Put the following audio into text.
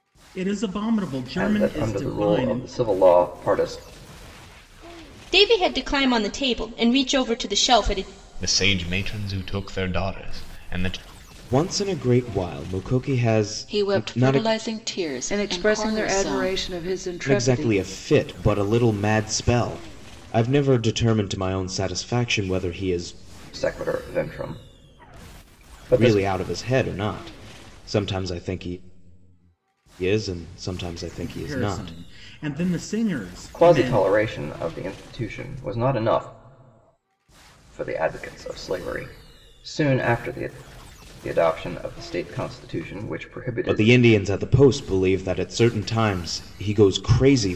It is abominable. German is under the rule of the civil law partist. Davy had to climb on the table and reach over to the shelf at the sage matrons who took their daughters, and the once in a great while, Mokoki has... He wept fertilizing tears and expressing their admiration of his intrepidity. Not exactly a fit, but a little mad spell. I've never determined to my own satisfaction whether he is... Sequitur ventrum. But really out of his head or not. Sometimes I think he is, and sometimes I think he is not. And then the singers... Quasi-toleration of the institution was not enough for the advocates of slavery. Soon after the adoption of the state constitution, which prohibited... But the Indians at the post believe that at certain times he goes crazy